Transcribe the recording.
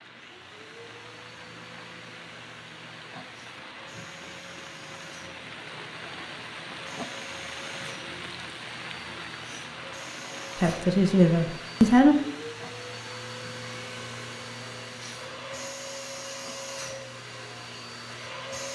Factory sliver. Di sana.